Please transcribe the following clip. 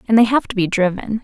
and they have to be driven.